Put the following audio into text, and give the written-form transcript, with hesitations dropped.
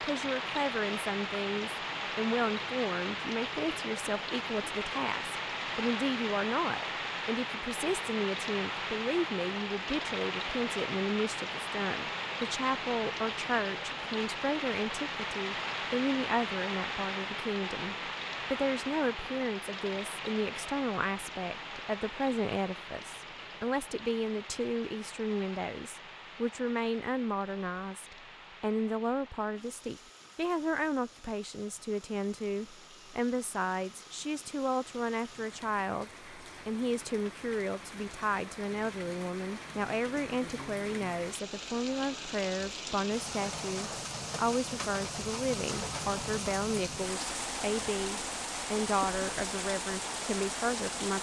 Because you are clever in some things and well-informed, you may fancy yourself equal to the task, but indeed you are not. And if you persist in the attempt, believe me, you will bitterly repent it when the mischief is done. The chapel or church claims greater antiquity than any other in that part of the kingdom. But there is no appearance of this in the external aspect of the present edifice, unless it be in the 2 eastern windows, which remain unmodernized, and in the lower part of the steep. She has her own occupations to attend to, and besides, she is too old to run after a child, and he is too mercurial to be tied to an elderly woman. Now every antiquary knows that the formula of prayer by no statue always refers to the living. Arthur Bell Nichols, A.B., and daughter of the Reverend, can be further from my